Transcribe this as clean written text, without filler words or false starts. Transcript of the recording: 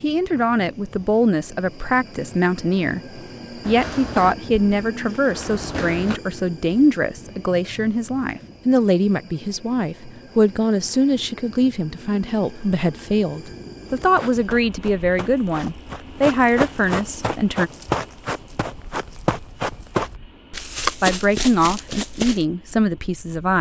He entered on it with the boldness of a practised mountaineer, yet he thought he had never traversed so strange or so dangerous a glacier in his life. And the lady might be his wife, who had gone as soon as she could leave him to find help, but had failed. The thought was agreed to be a very good one. They hired a furnace and turned by breaking off and eating some of the pieces of ice.